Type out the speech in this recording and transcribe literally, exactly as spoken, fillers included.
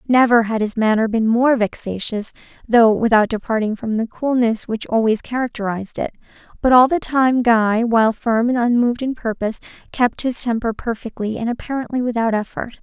Never had his manner been more vexatious, though without departing from the coolness which always characterized it. But all the time Guy, while firm and unmoved in purpose, kept his temper perfectly and apparently without effort.